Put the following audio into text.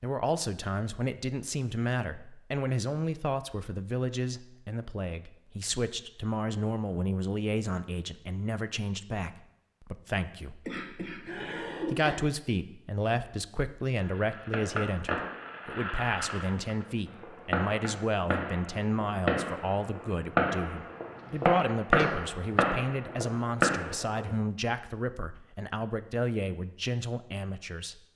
There were also times when it didn't seem to matter, and when his only thoughts were for the villages and the plague. He switched to Mars Normal when he was a liaison agent and never changed back. But thank you. He got to his feet and left as quickly and directly as he had entered. It would pass within 10 feet, and might as well have been 10 miles for all the good it would do him. They brought him the papers where he was painted as a monster beside whom Jack the Ripper and Albert Delier were gentle amateurs.